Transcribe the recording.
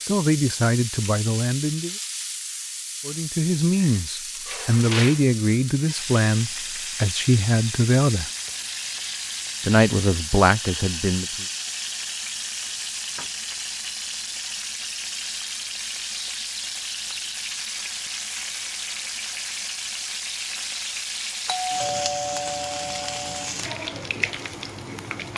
So they decided to buy the land and give according to his means, and the lady agreed to this plan as she had to the other. The night was as black as had been the previous.